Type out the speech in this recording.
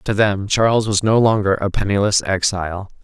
To them, Charles was no longer a penniless exile.